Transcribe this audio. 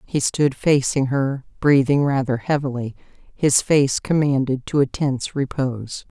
He stood facing her, breathing rather heavily, his face commanded to a tense repose.